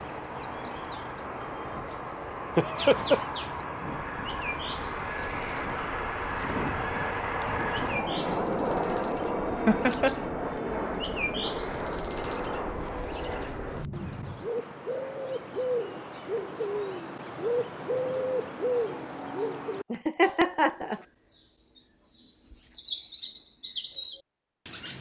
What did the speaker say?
(no speech)